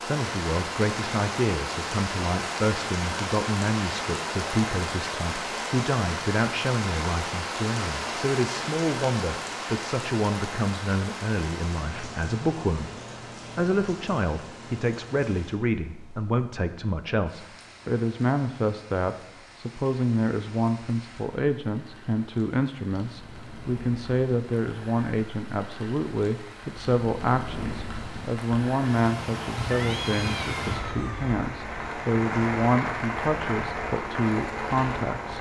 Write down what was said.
Some of the world's greatest ideas have come to light first in the forgotten manuscripts of people of this type, who died without showing their writings to anyone. So it is small wonder that such a one becomes known early in life as a bookworm. As a little child, he takes readily to reading, and won't take to much else. It is manifest that, supposing there is one principal agent and two instruments, we can say that there is one agent absolutely, but several actions, as when one man touches several things with his two hands, there will be one who touches, but two contacts.